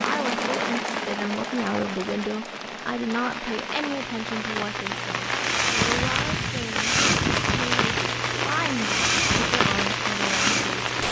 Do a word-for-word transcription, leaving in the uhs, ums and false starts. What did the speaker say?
I was so interested in looking out of the window, I did not pay any attention to what they said. They were loud sayings, saying, "Fine!" with their arms spread around the gate.